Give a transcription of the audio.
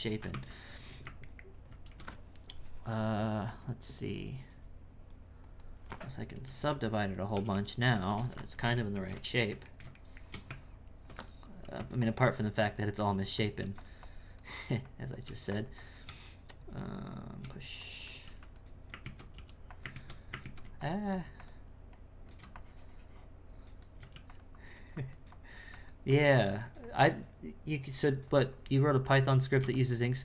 shaping. Let's see. Guess I can subdivide it a whole bunch now that it's kind of in the right shape. I mean, apart from the fact that it's all misshapen, as I just said. Push. Yeah, but you wrote a Python script that uses Inkscape.